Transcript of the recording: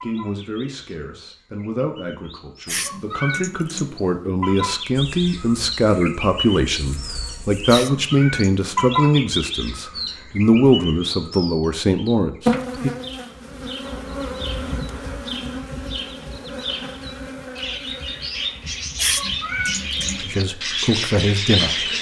Game was very scarce, and without agriculture, the country could support only a scanty and scattered population, like that which maintained a struggling existence in the wilderness of the lower St. Lawrence. Just cooked for his dinner.